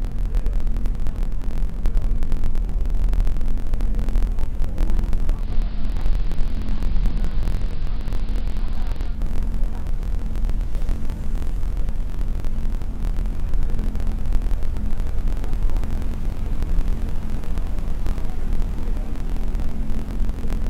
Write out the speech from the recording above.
(no speech)